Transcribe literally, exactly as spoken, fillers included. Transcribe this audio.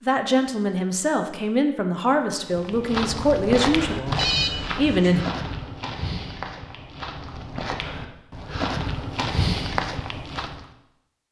That gentleman himself came in from the harvest field looking as courtly as usual, even in...